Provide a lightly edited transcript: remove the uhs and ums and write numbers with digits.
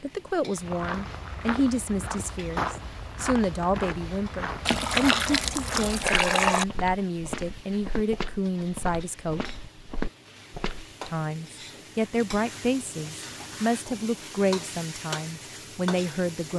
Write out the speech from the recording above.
but the quilt was warm, and he dismissed his fears. Soon the doll baby whimpered, but he tweaked his joints a little, and that amused it, and he heard it cooing inside his coat. Yet their bright faces must have looked grave sometimes when they heard the